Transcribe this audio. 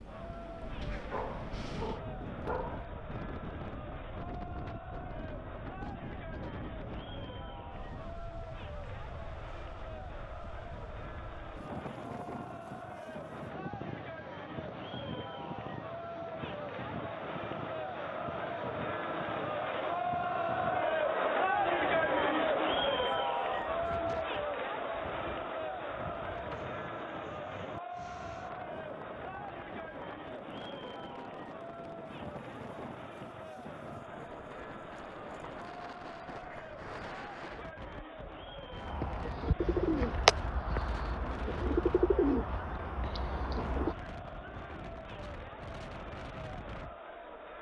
(no speech)